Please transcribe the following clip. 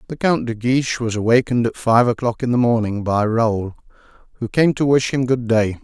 The Count de Guiche was awakened at 5 o'clock in the morning by Raoul, who came to wish him good day.